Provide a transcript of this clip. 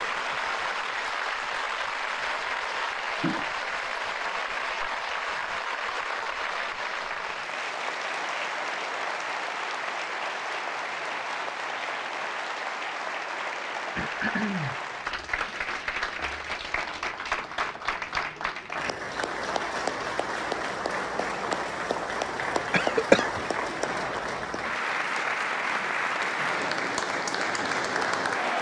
(no speech)